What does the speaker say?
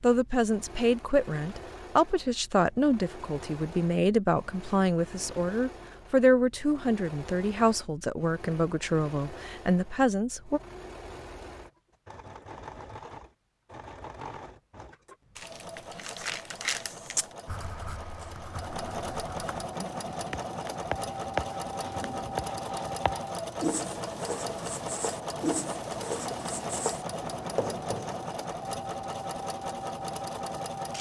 Though the peasants paid quit rent, Alpatich thought no difficulty would be made about complying with this order, for there were 230 households at work in Bogucharovo, and the peasants were...